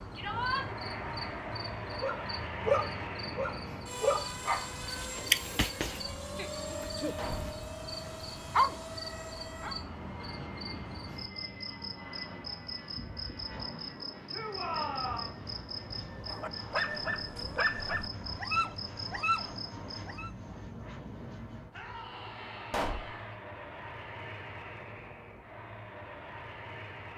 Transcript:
(no speech)